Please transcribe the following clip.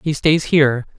He stays here